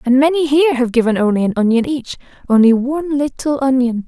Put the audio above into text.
and many here have given only an onion each, only one little onion.